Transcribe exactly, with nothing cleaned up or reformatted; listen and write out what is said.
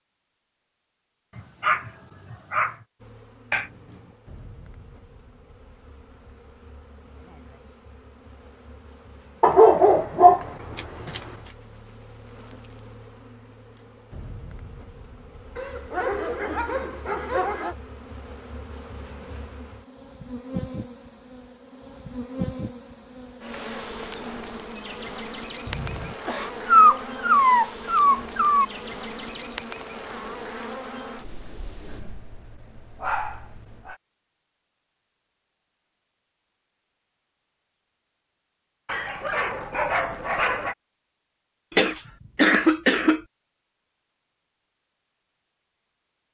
(no speech)